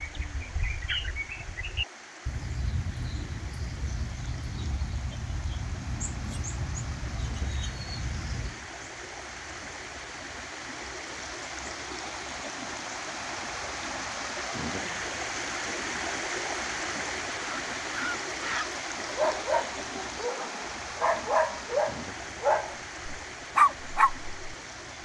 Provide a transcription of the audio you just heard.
(no speech)